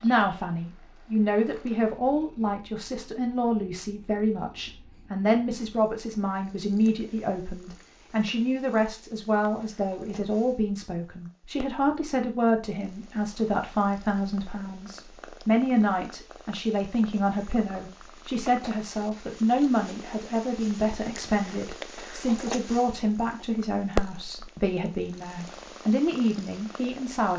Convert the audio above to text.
Now, Fanny, you know that we have all liked your sister-in-law Lucy very much." And then Mrs. Roberts's mind was immediately opened, and she knew the rest as well as though it had all been spoken. She had hardly said a word to him as to that £5,000. Many a night, as she lay thinking on her pillow, she said to herself that no money had ever been better expended since it had brought him back to his own house. Bea had been there, and in the evening he and Sally